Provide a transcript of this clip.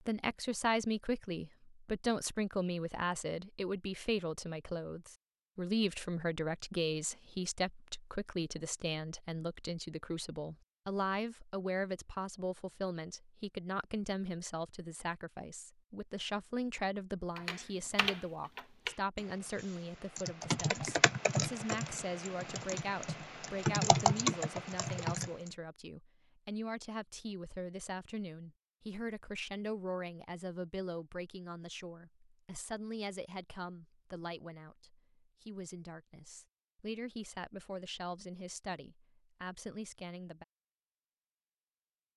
Then exorcise me quickly, but don't sprinkle me with acid. It would be fatal to my clothes." Relieved from her direct gaze, he stepped quickly to the stand and looked into the crucible. Alive, aware of its possible fulfillment, he could not condemn himself to the sacrifice. With the shuffling tread of the blind, he ascended the walk, stopping uncertainly at the foot of the steps. "Mrs. Max says you are to break out with the measles if nothing else will interrupt you, and you are to have tea with her this afternoon." He heard a crescendo roaring as of a billow breaking on the shore. As suddenly as it had come, the light went out. He was in darkness. Later he sat before the shelves in his study, absently scanning the back.